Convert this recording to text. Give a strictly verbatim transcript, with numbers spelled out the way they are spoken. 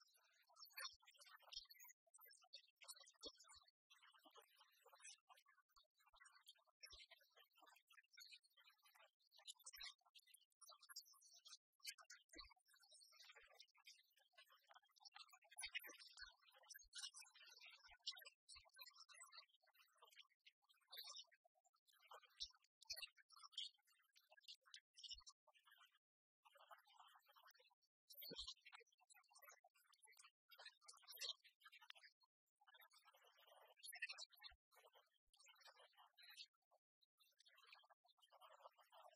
(no speech)